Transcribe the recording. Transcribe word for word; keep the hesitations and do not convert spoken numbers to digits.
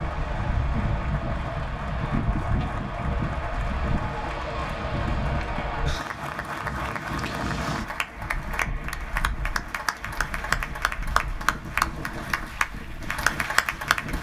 (no speech)